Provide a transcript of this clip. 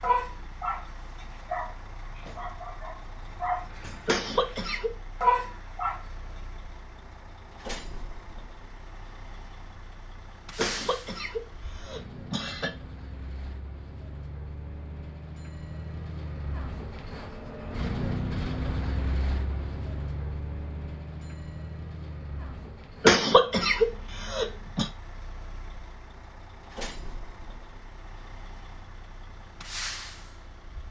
(no speech)